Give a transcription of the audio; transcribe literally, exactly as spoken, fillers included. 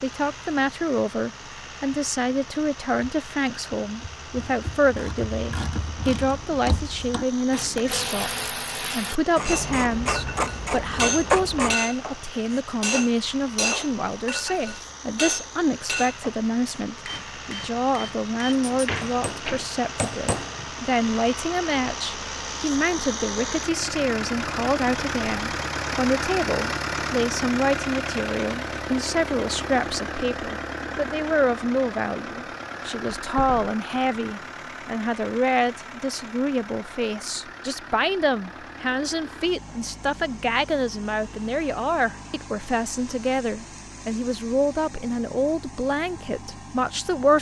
We talked the matter over and decided to return to Frank's home without further delay. He dropped the lighted shaving in a safe spot and put up his hands. But how would those men obtain the combination of Rush and Wilder's safe? At this unexpected announcement, the jaw of the landlord dropped perceptibly. Then, lighting a match, he mounted the rickety stairs and called out again. On the table lay some writing material and several scraps of paper, but they were of no value. She was tall and heavy, and had a red, disagreeable face. "Just bind him, hands and feet, and stuff a gag in his mouth, and there you are." Feet were fastened together, and he was rolled up in an old blanket, much the worse